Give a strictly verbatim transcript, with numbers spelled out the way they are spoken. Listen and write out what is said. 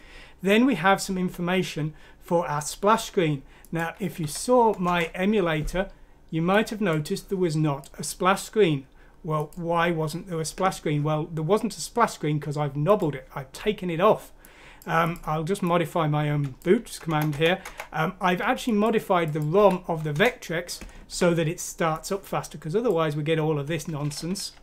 Then we have some information for our splash screen. Now, if you saw my emulator, you might have noticed there was not a splash screen. Well, why wasn't there a splash screen? Well, there wasn't a splash screen because I've nobbled it. I've taken it off. Um, I'll just modify my own boot command here. Um, I've actually modified the ROM of the Vectrex so that it starts up faster, because otherwise we get all of this nonsense.